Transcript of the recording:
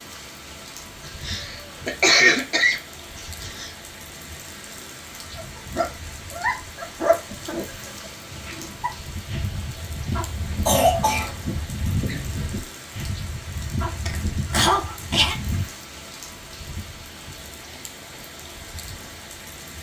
(no speech)